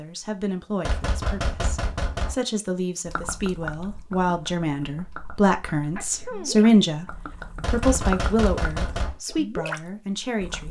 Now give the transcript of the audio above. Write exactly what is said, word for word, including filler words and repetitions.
have been employed for this purpose, such as the leaves of the speedwell, wild germander, blackcurrants, syringa, purple-spiked willow herb, sweetbriar, and cherry tree.